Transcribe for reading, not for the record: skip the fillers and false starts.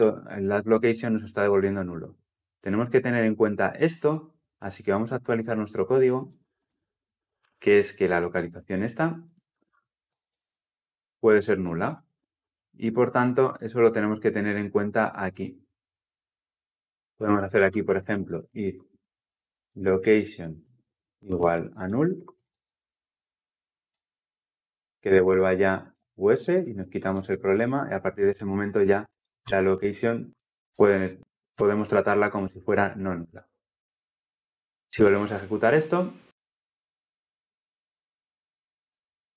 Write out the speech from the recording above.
last location nos está devolviendo nulo. Tenemos que tener en cuenta esto, así que vamos a actualizar nuestro código, que es que la localización esta puede ser nula. Y por tanto, eso lo tenemos que tener en cuenta aquí. Podemos hacer aquí, por ejemplo, if location igual a null, que devuelva ya US y nos quitamos el problema, y a partir de ese momento ya la location podemos tratarla como si fuera no nula. Si volvemos a ejecutar esto,